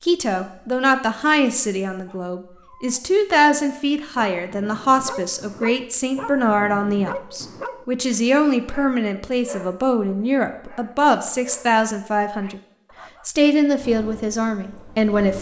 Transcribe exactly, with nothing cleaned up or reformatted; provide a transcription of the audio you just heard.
Quito, though not the highest city on the globe, is two thousand feet higher than the Hospice of Great Saint Bernard on the Alps, which is the only permanent place of abode in Europe above six thousand five hundred. Stayed in the field with his army, and when it